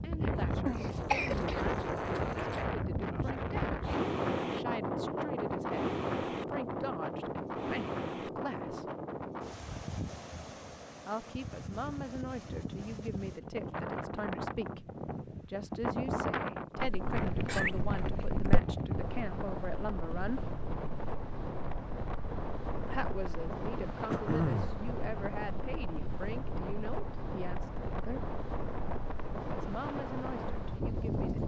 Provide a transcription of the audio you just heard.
and his actions and his imaginings were expected to do Frank damage. He shied straight at his head. Frank dodged and bang into the glass. "I'll keep as mum as an oyster till you give me the tip that it's time to speak. Just as you say, Teddy couldn't have been the one to put the match to the camp over at Lumber Run." "That was as neat a compliment as you ever had paid you, Frank, do you know?" he asked the other. "As mum as an oyster till you give me the